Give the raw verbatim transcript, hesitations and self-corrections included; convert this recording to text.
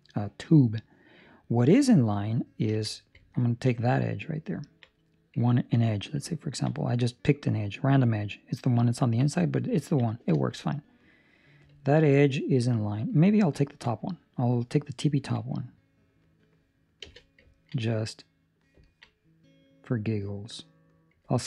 uh, tube. What is in line is, I'm going to take that edge right there. One an edge, let's say, for example. I just picked an edge, random edge. It's the one that's on the inside, but it's the one. It works fine. That edge is in line. Maybe I'll take the top one. I'll take the T P top one. Just for giggles. I'll